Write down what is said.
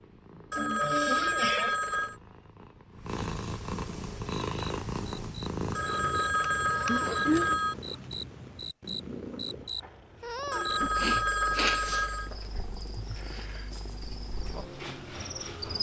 (no speech)